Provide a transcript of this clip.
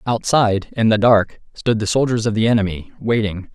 Outside, in the dark, stood the soldiers of the enemy, waiting.